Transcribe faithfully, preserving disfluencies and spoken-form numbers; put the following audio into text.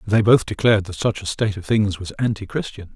They both declared that such a state of things was anti-Christian.